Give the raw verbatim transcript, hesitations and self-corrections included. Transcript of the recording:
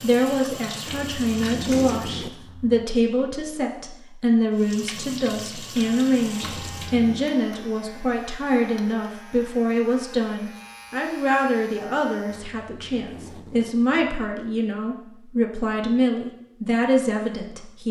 There was extra china to wash, the table to set, and the rooms to dust and arrange, and Janet was quite tired enough before it was done. "I'd rather the others had the chance. It's my party, you know," replied Milly. "That is evident," he